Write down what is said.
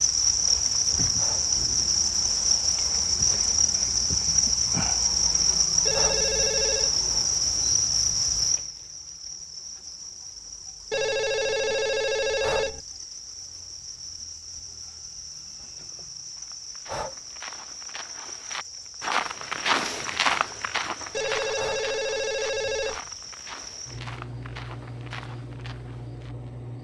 (no speech)